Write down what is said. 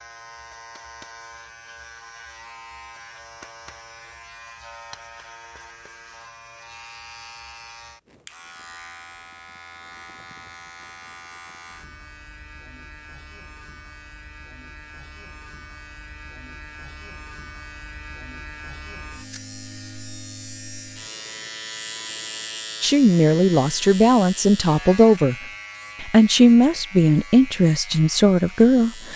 She nearly lost her balance and toppled over. And she must be an interesting sort of girl,